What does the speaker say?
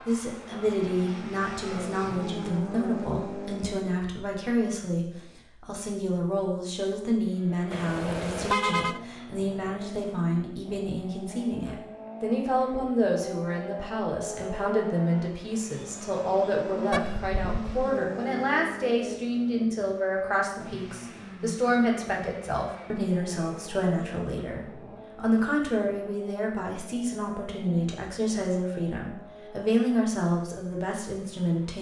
This avidity not to his knowledge of the notable and to enact vicariously all singular roles shows the need men have of distinction and the advantage they find even in conceiving it. Then he fell upon those who were in the palace and pounded them into pieces, till all that were left cried out, "Quarter!" When at last day streamed in silver across the peaks, the storm had spent itself. We need ourselves to our natural leader. On the contrary, we thereby seize an opportunity to exercise our freedom, availing ourselves of the best instrument